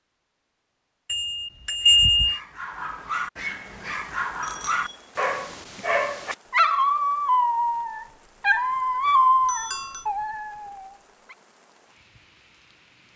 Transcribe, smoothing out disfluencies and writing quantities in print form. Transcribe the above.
(no speech)